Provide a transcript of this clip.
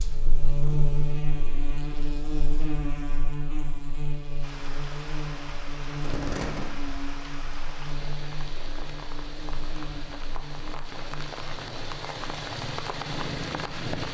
(no speech)